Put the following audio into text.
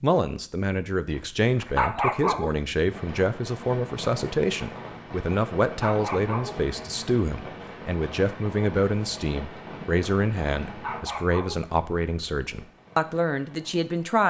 Mullins, the manager of the Exchange Bank, took his morning shave from Jeff as a form of resuscitation, with enough wet towels laid on his face to stew him, and with Jeff moving about in the steam, razor in hand, as grave as an operating surgeon. Doc learned that she had been tried